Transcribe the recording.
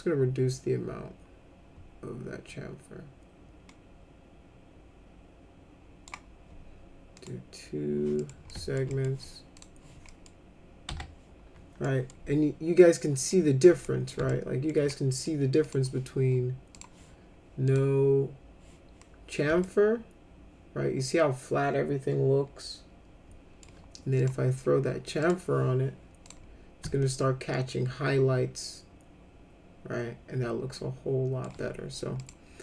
It's going to reduce the amount of that chamfer. Do 2 segments. Right, and you guys can see the difference, right? Like you guys can see the difference between no chamfer, right? You see how flat everything looks? And then if I throw that chamfer on it, it's going to start catching highlights, right? And that looks a whole lot better. So